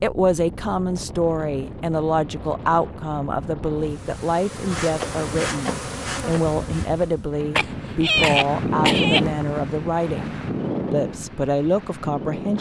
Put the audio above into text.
It was a common story and the logical outcome of the belief that life and death are written and will inevitably befall after the manner of the writing. Lips put a look of comprehension